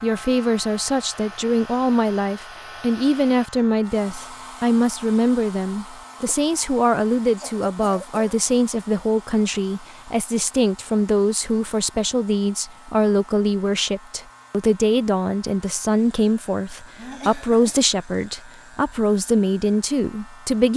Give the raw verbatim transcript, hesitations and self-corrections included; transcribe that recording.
Your favors are such that during all my life, and even after my death, I must remember them. The saints who are alluded to above are the saints of the whole country, as distinct from those who for special deeds are locally worshipped. The day dawned and the sun came forth. Up rose the shepherd, up rose the maiden too, to begin